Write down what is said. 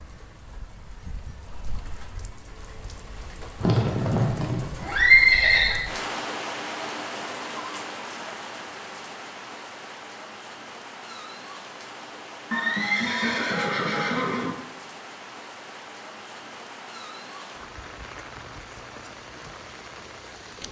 (no speech)